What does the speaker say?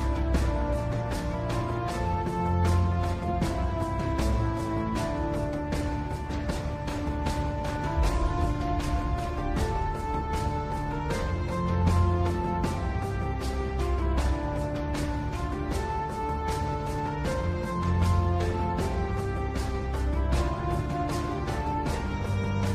(no speech)